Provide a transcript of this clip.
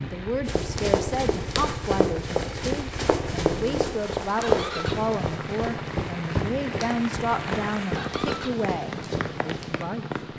The words were scarce said, the top fly goes from the cage, and the waist ropes rattle as they fall on the floor, and the brave Downes drop down and kick away." "It's right!"